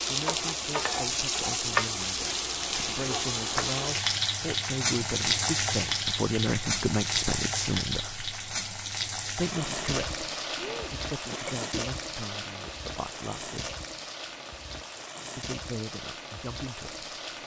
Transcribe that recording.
The American fought contact until the end. The British in the canal fought so good that it was 6 days before the Americans could make the Spaniards surrender. The statement is correct, except that the guards were less time than the fight lasted. To think further, jump into it.